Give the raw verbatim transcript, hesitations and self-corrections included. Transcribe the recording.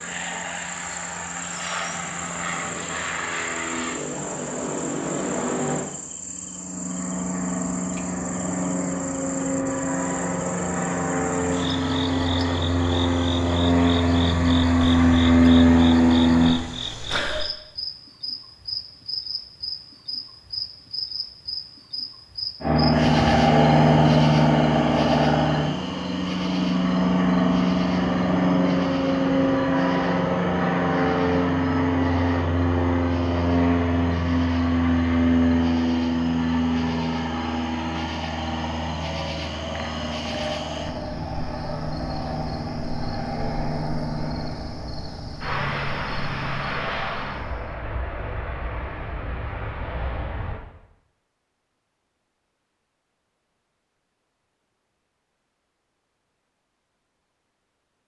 (no speech)